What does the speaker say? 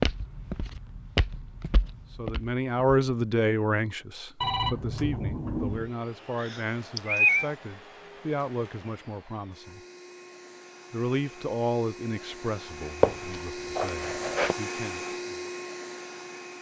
so that many hours of the day were anxious. But this evening, though we're not as far advanced as I expected, the outlook is much more promising. The relief to all is inexpressible, needless to say. We can't explain.